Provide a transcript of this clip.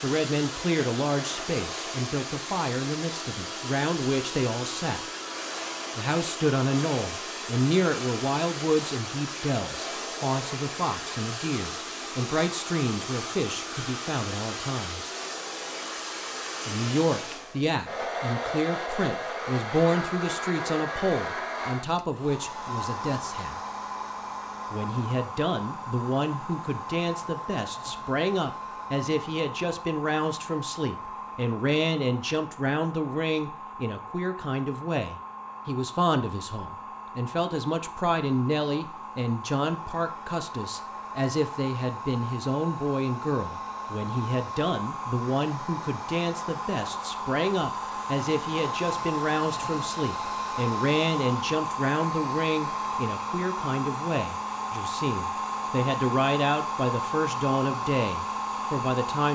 The red men cleared a large space and built a fire in the midst of it, round which they all sat. The house stood on a knoll, and near it were wild woods and deep dells, haunts of the fox and the deer, and bright streams where fish could be found at all times. In New York, the act, in clear print, was borne through the streets on a pole, on top of which was a death's head. When he had done, the one who could dance the best sprang up, as if he had just been roused from sleep, and ran and jumped round the ring in a queer kind of way. He was fond of his home, and felt as much pride in Nellie and John Parke Custis as if they had been his own boy and girl. When he had done, the one who could dance the best sprang up, as if he had just been roused from sleep, and ran and jumped round the ring in a queer kind of way. They had to ride out by the first dawn of day, for by the time